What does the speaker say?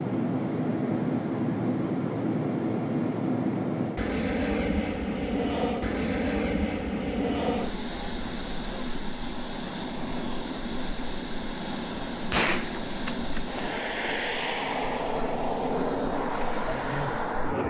(no speech)